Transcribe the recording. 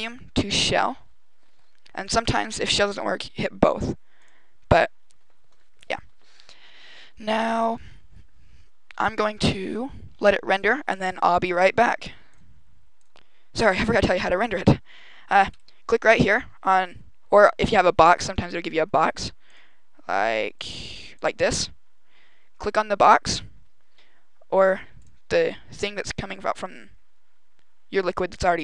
to shell, and sometimes if shell doesn't work, hit both. But yeah, now I'm going to let it render, and then I'll be right back. Sorry, I forgot to tell you how to render it. Click right here on, or if you have a box, sometimes it'll give you a box like this. Click on the box or the thing that's coming out from your liquid that's already